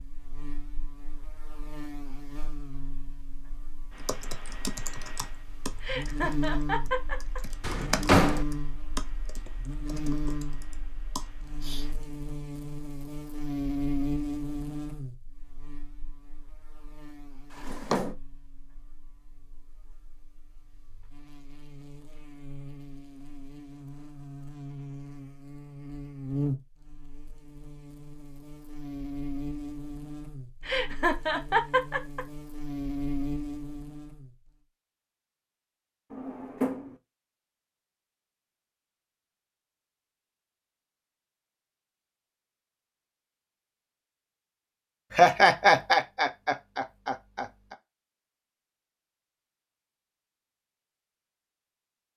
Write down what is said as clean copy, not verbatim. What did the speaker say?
(no speech)